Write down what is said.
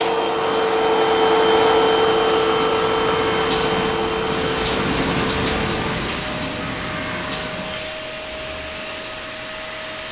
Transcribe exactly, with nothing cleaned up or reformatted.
(no speech)